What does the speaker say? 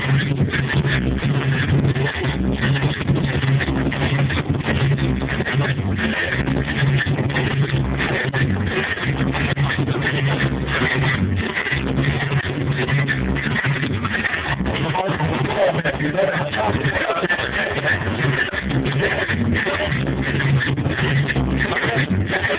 (no speech)